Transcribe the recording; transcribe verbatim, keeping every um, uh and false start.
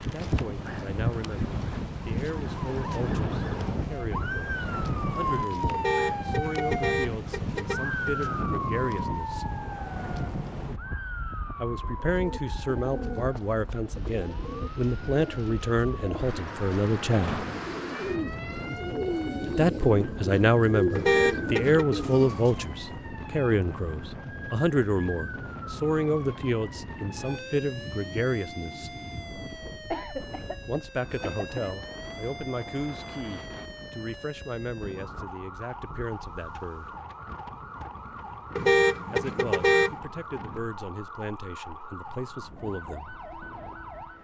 At that point, as I now remember, the air was full of vultures, carrion crows, a hundred or more, soaring over fields in some fit of gregariousness. I was preparing to surmount the barbed wire fence again when the planter returned and halted for another chat. At that point, as I now remember, the air was full of vultures, carrion crows, a hundred or more, soaring over the fields in some fit of gregariousness. Once back at the hotel, I opened my Coues key to refresh my memory as to the exact appearance of that bird. As it was, he protected the birds on his plantation, and the place was full of them.